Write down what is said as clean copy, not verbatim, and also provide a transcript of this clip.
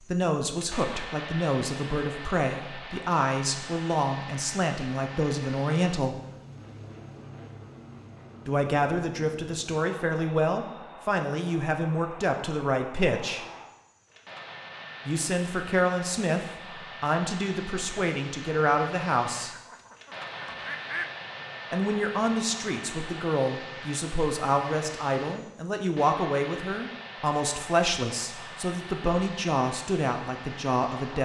The nose was hooked like the nose of a bird of prey. The eyes were long and slanting like those of an Oriental. Do I gather the drift of the story fairly well? Finally, you have him worked up to the right pitch. You send for Carolyn Smith. I'm to do the persuading to get her out of the house. And when you're on the streets with the girl, you suppose I'll rest idle and let you walk away with her, almost fleshless, so that the bony jaw stood out like the jaw of a devil?